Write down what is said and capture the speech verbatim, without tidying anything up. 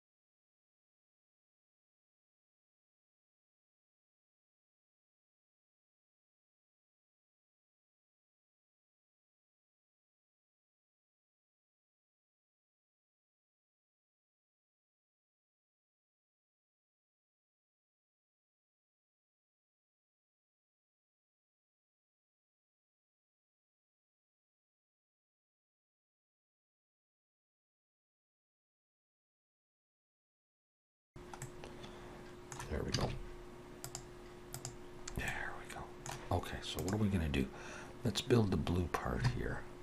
There we go. There we go. Okay, so what are we going to do? Let's build the blue part here.